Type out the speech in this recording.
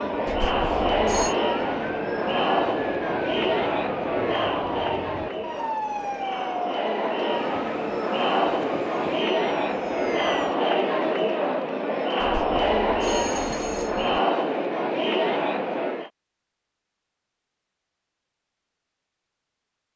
(no speech)